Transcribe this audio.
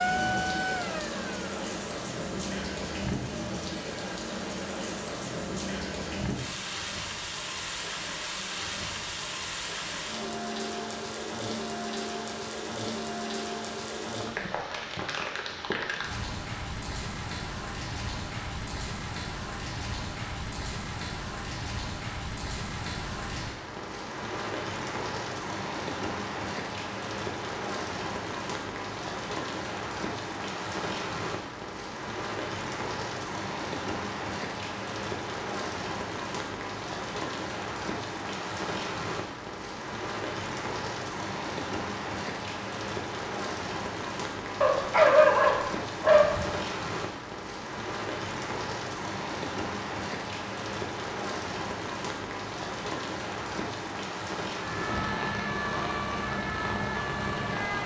(no speech)